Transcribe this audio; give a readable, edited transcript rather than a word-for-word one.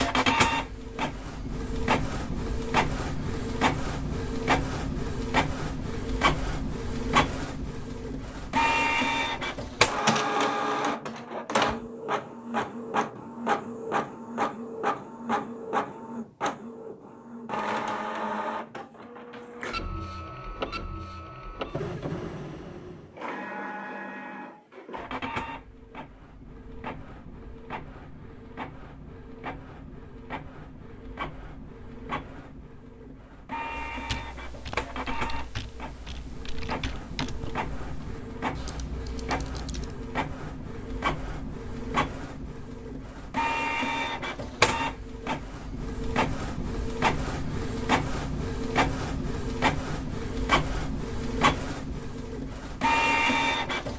(no speech)